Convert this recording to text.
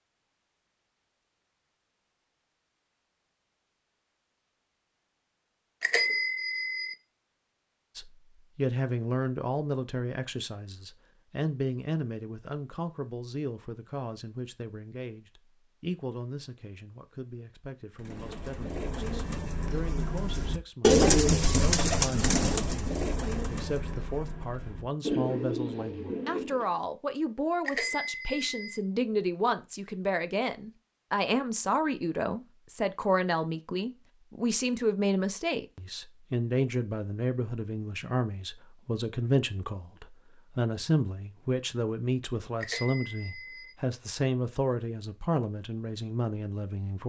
Yet having learned all military exercises, and being animated with unconquerable zeal for the cause in which they were engaged, equalled on this occasion what could be expected from the most veteran forces. During the course of 6 months, no surprises, except the 4th part of one small vessel's lading. After all, what you bore with such patience and dignity once, you can bear again. I am sorry, Udo, said Coronel meekly. We seem to have made a mistake. Endangered by the neighborhood of English armies, was a convention called, an assembly which, though it meets with less solemnity, has the same authority as a parliament in raising money and levying